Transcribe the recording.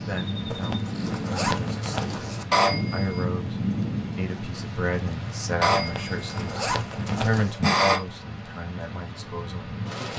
Then found just I arose, ate a piece of bread, and sat up in my shirt sleeves, determined to make the most of the time at my disposal.